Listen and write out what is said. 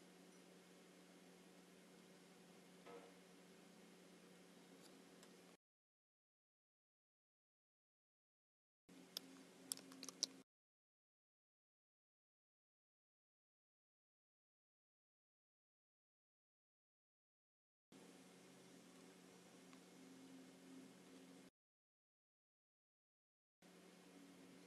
(no speech)